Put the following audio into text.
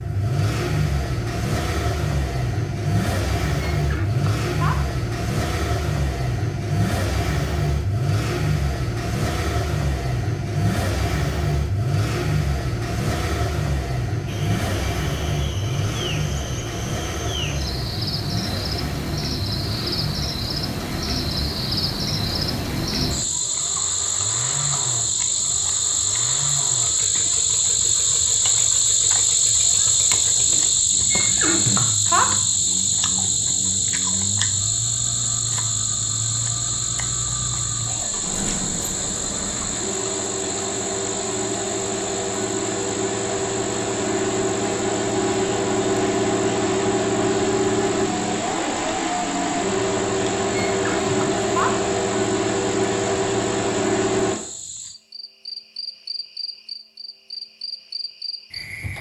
(no speech)